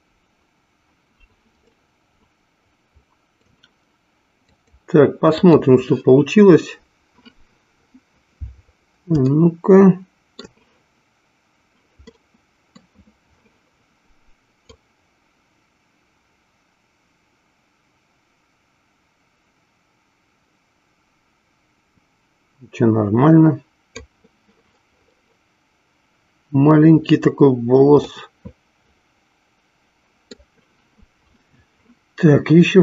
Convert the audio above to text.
Так, посмотрим, что получилось. Ну-ка. Все нормально. Маленький такой волос. Так, еще